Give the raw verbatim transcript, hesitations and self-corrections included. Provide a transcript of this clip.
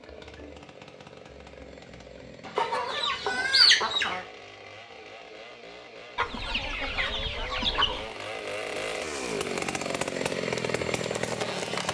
(no speech)